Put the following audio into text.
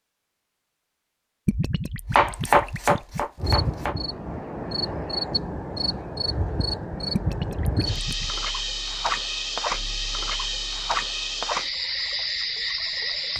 (no speech)